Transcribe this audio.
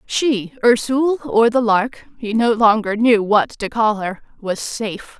She, Ursule, or the lark, he no longer knew what to call her, was safe.